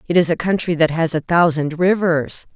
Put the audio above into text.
It is a country that has 1,000 rivers.